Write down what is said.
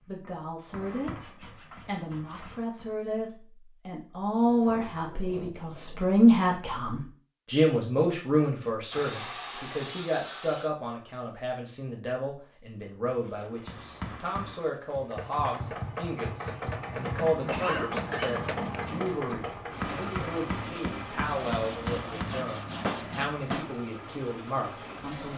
The gulls heard it, and the muskrats heard it, and all were happy because spring had come. Jim was most ruined for a servant because he got stuck up on account of having seen the devil and been rode by witches. Tom Sawyer called the hogs ingots, and he called the turnips instead jewelry. And then we told Katie powwows and what we had done, and how many people we had killed and murdered. Uncle